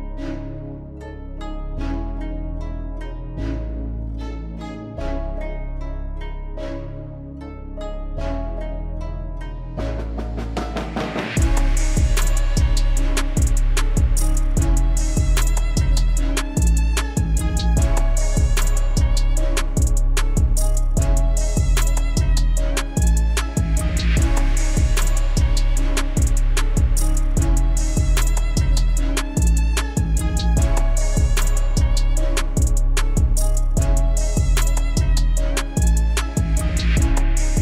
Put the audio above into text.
(no speech)